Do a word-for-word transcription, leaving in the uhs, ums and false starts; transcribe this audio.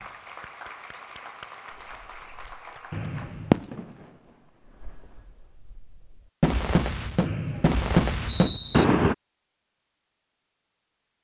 (no speech)